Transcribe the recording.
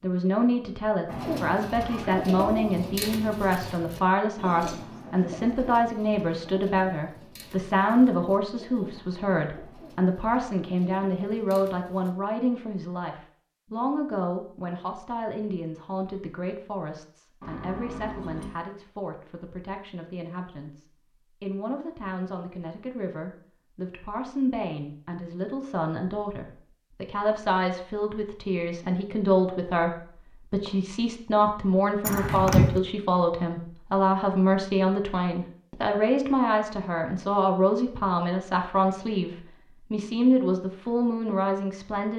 There was no need to tell it, for as Becky sat moaning and beating her breast on the fireless hearth, and the sympathizing neighbours stood about her, the sound of a horse's hoofs was heard, and the parson came down the hilly road like one riding for his life. Long ago, when hostile Indians haunted the great forests, and every settlement had its fort for the protection of the inhabitants, in one of the towns on the Connecticut River lived Parson Bain and his little son and daughter. The Caliph's eyes filled with tears, and he condoled with her, but she ceased not to mourn for her father till she followed him. Allah have mercy on the twain. I raised my eyes to her, and saw a rosy palm in a saffron sleeve. Meseemed it was the full moon rising splendid